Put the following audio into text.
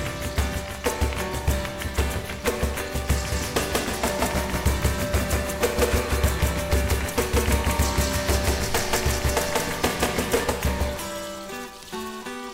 (no speech)